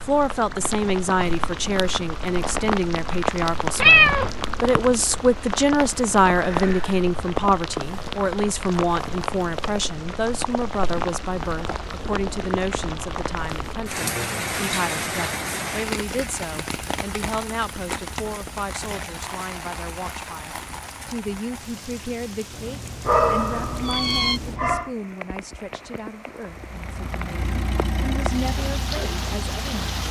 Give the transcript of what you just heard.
Flora felt the same anxiety for cherishing and extending their patriarchal sway, but it was with the generous desire of vindicating from poverty, or at least from want and foreign oppression, those whom her brother was by birth, according to the notions of the time and country, entitled to govern. Waverley did so, and beheld an outpost of 4 or 5 soldiers lying by their watchfire. To the youth who prepared the cake and wrapped my hands with the spoon when I stretched it out of the earth, answered the maiden, and was never afraid as other men.